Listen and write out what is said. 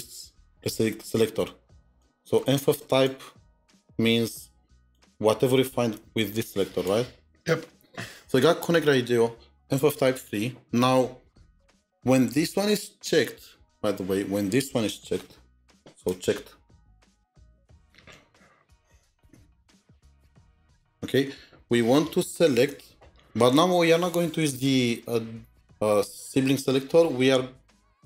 a selector. So env of type means whatever we find with this selector, right? Yep. So I got connect radio, env of type 3. Now, when this one is checked, by the way, when this one is checked, so checked. Okay, we want to select, but now we are not going to use the sibling selector. We are